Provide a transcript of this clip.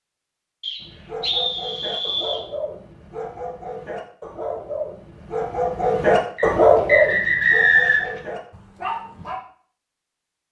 (no speech)